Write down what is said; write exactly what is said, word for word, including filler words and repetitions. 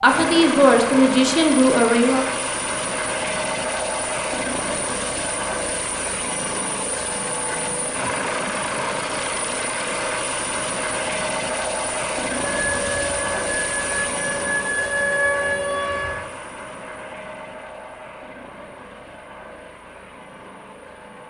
After these words, the magician grew a ring of